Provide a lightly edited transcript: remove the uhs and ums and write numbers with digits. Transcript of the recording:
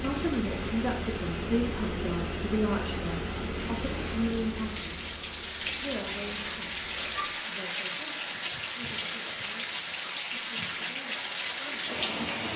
Alfred conducted them through the courtyard to the archway, opposite Union Castle. Here were the steps. They go back.